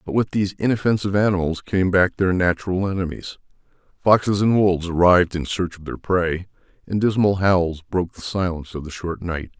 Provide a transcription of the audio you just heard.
But with these inoffensive animals came back their natural enemies. Foxes and wolves arrived in search of their prey, and dismal howls broke the silence of the short night.